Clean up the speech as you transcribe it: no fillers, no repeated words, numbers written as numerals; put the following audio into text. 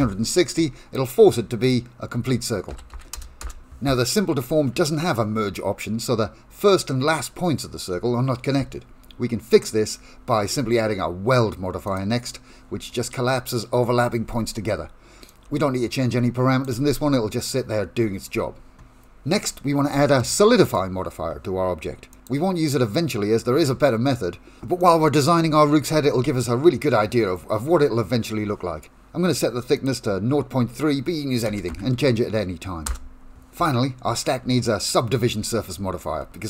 360, it'll force it to be a complete circle. Now the Simple to Form doesn't have a merge option, so the first and last points of the circle are not connected. We can fix this by simply adding a weld modifier next, which just collapses overlapping points together. We don't need to change any parameters in this one, it'll just sit there doing its job. Next, we want to add a solidify modifier to our object. We won't use it eventually as there is a better method, but while we're designing our Rook's head, it'll give us a really good idea of what it'll eventually look like. I'm going to set the thickness to 0.3, but you can use anything and change it at any time. Finally, our stack needs a subdivision surface modifier, because